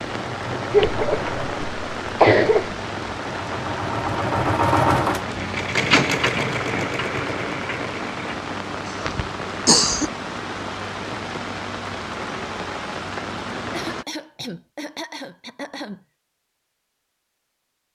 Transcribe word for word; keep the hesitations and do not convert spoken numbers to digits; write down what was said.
(no speech)